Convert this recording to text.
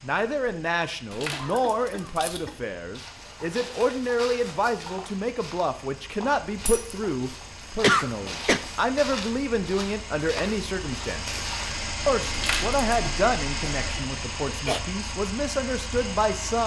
Neither in national nor in private affairs is it ordinarily advisable to make a bluff which cannot be put through personally. I never believe in doing it under any circumstance. Of course, what I had done in connection with the Portsmouth peace was misunderstood by some.